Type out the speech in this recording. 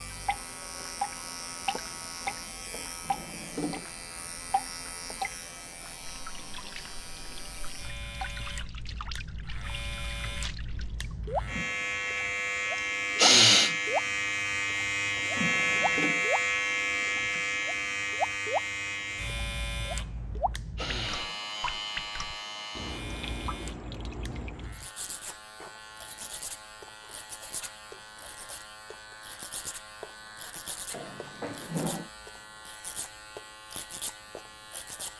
(no speech)